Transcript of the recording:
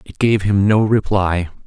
It gave him no reply,